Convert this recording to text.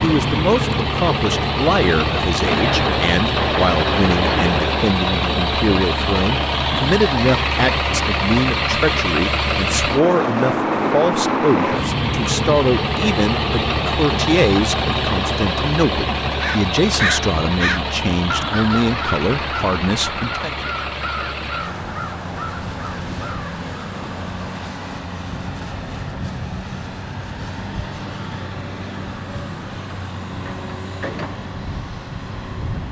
He was the most accomplished liar of his age, and, while winning and defending the imperial throne, committed enough acts of mean treachery and swore enough false oaths to startle even the courtiers of Constantinople. The adjacent strata may be changed only in color, hardness, and texture.